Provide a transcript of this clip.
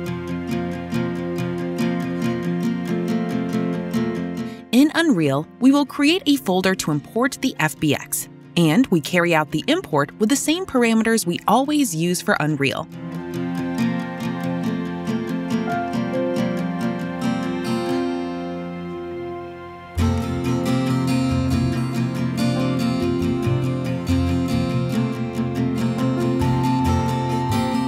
In Unreal, we will create a folder to import the FBX, and we carry out the import with the same parameters we always use for Unreal.